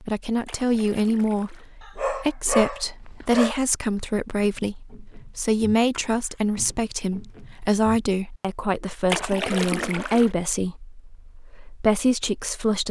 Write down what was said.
but I cannot tell you any more, except that he has come through it bravely, so you may trust and respect him, as I do. They're quite the first-rate Milton, eh, Bessie? Bessie's cheeks flushed